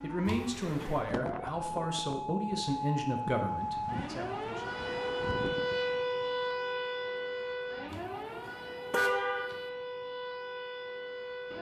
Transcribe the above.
It remains to inquire how far so odious an engine of government and its application.